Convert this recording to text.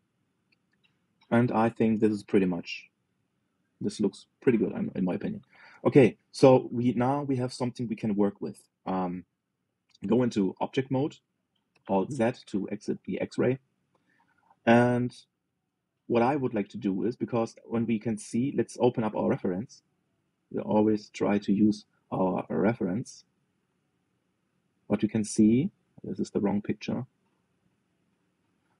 And I think this is pretty much, this looks pretty good in my opinion. Okay, so now we have something we can work with. Go into object mode, Alt Z to exit the X-ray. And what I would like to do is, because when we can see, let's open up our reference. We always try to use our reference. What you can see, this is the wrong picture.